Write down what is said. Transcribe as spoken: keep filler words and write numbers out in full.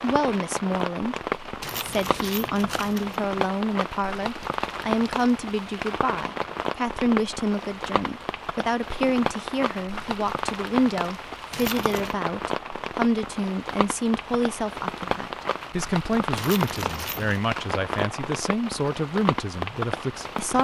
"Well, Miss Moreland," said he, on finding her alone in the parlour, "I am come to bid you good-bye." Catherine wished him a good journey. Without appearing to hear her, he walked to the window, fidgeted about, hummed a tune, and seemed wholly self-occupied. His complaint was rheumatism, very much, as I fancy, the same sort of rheumatism that afflicts... I saw